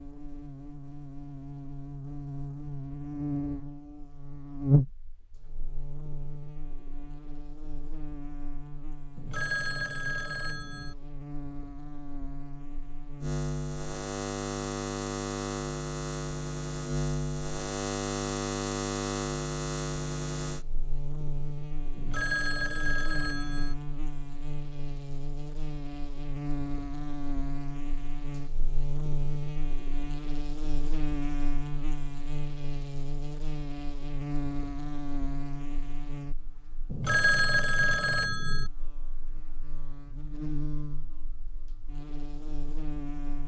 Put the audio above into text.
(no speech)